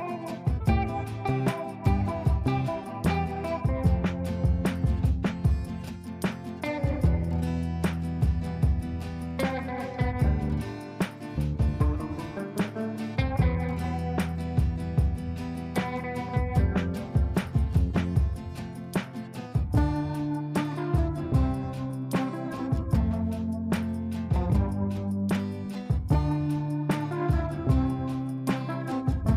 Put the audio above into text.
(no speech)